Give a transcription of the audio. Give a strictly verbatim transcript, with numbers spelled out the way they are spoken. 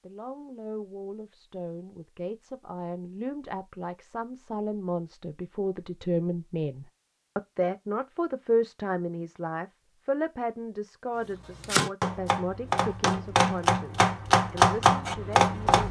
The long, low wall of stone, with gates of iron, loomed up like some sullen monster before the determined men. But that, not for the first time in his life, Philip hadn't discarded the somewhat spasmodic prickings of conscience, and listened to that evil